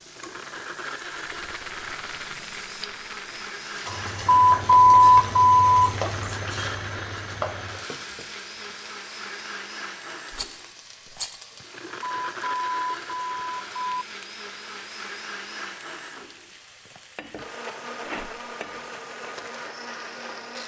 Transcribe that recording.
(no speech)